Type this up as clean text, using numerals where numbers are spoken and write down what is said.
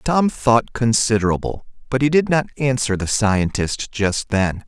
Tom thought considerable, but he did not answer the scientist just then.